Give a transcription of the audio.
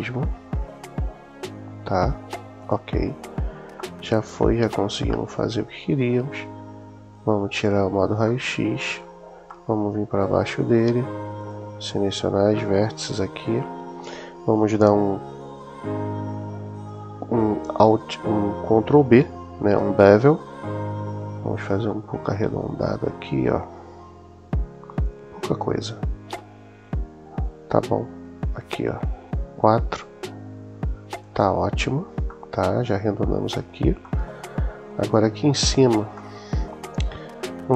Tá, ok. Já foi, já conseguimos fazer o que queríamos. Vamos tirar o modo raio-x. Vamos vir para baixo dele. Selecionar os vértices aqui. Vamos dar um Ctrl B, né, um bevel. Vamos fazer um pouco arredondado aqui, ó. Pouca coisa. Tá bom. Aqui, ó. 4. Tá ótimo. Tá, já arredondamos aqui. Agora aqui em cima